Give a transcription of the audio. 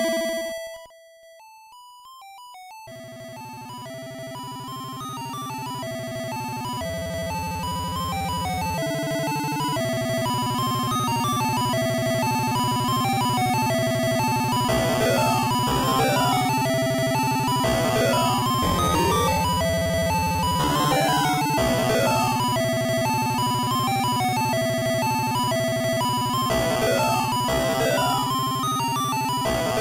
(no speech)